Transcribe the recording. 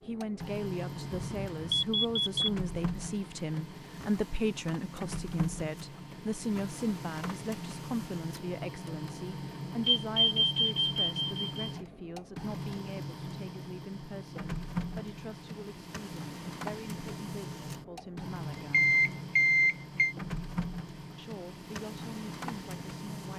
He went gaily up to the sailors, who rose as soon as they perceived him, and the patron, accosting him, said, "The Signor Sindbad has left his compliments for your Excellency, and desires us to express the regret he feels at not being able to take his leave in person, but he trusts you will excuse him, as very important business calls him to Malaga." Sure, the yacht only seems like a small white